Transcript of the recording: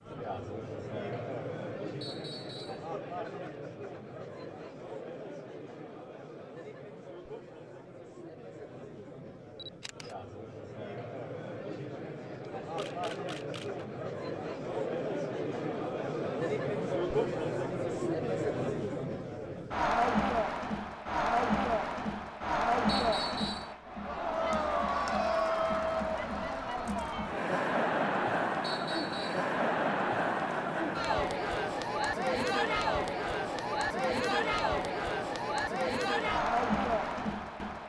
(no speech)